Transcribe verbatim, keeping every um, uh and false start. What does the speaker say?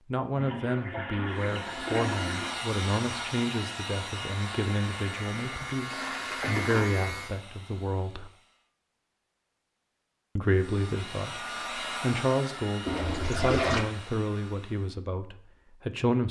Not one of them would be aware beforehand what enormous changes the death of any given individual may produce in the very aspect of the world. Agreeably, they thought, and Charles Gould, besides knowing thoroughly what he was about, had shown himself